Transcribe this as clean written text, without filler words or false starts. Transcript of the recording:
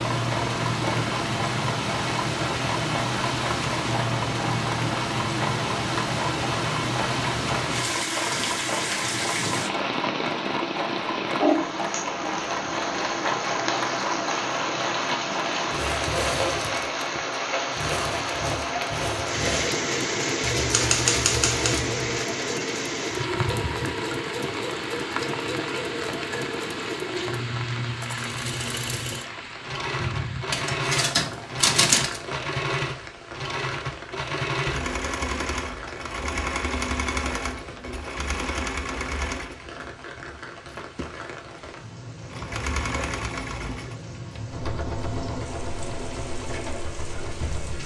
(no speech)